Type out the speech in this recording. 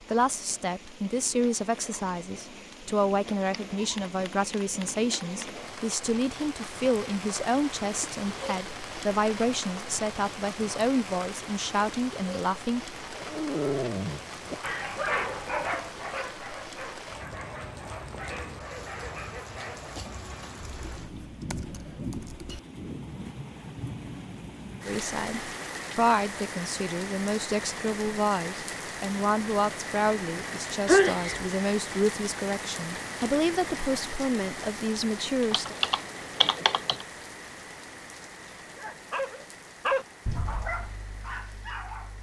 The last step in this series of exercises to awaken a recognition of vibratory sensations is to lead him to feel in his own chest and head the vibrations set up by his own voice in shouting and laughing. Side. Pride they consider the most execrable vice, and one who acts proudly is chastised with the most ruthless correction. I believe that the postponement of these mature